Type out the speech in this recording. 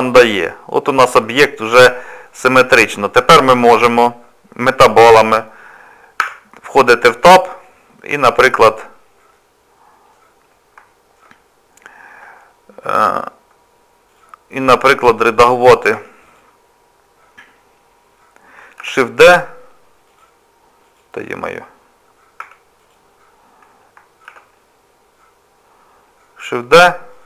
дає. От у нас об'єкт вже симетрично. Тепер ми можемо метаболами входити в таб і, наприклад, редагувати Shift-D, та є-моє, Shift-D,